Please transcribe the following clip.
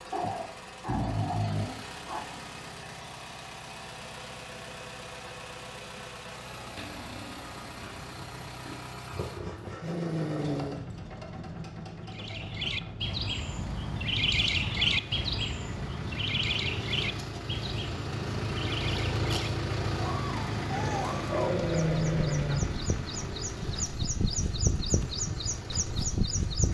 (no speech)